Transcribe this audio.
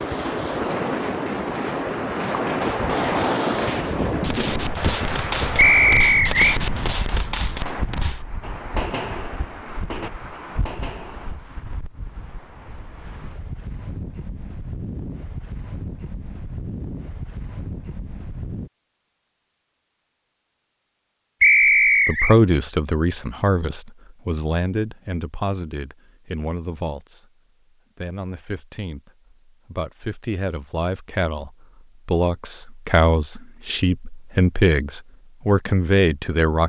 The produce of the recent harvest was landed and deposited in one of the vaults. Then on the 15th, about 50 head of live cattle, bullocks, cows, sheep, and pigs were conveyed to their rocky